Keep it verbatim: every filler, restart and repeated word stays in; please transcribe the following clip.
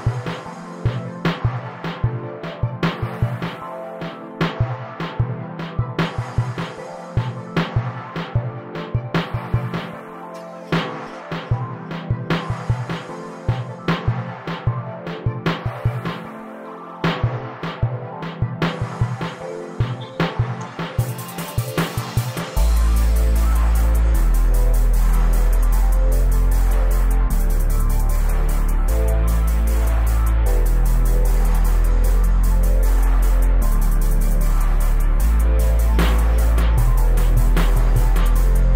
(no speech)